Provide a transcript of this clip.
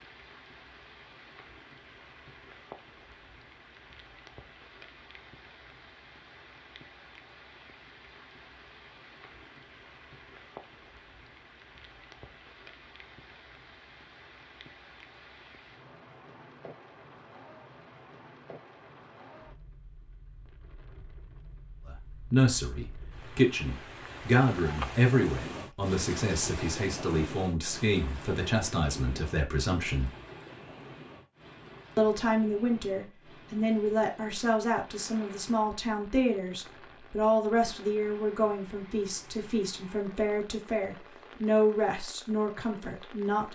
Nursery, kitchen, guardroom, everywhere, on the success of his hastily formed scheme for the chastisement of their presumption. Little time in the winter, and then we let ourselves out to some of the small town theaters, but all the rest of the year we're going from feast to feast and from fair to fair. No rest nor comfort, not